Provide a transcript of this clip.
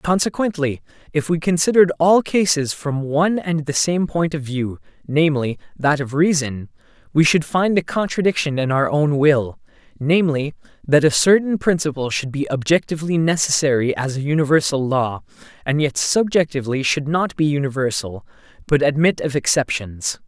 Consequently, if we considered all cases from one and the same point of view, namely, that of reason, we should find a contradiction in our own will, namely, that a certain principle should be objectively necessary as a universal law, and yet subjectively should not be universal, but admit of exceptions.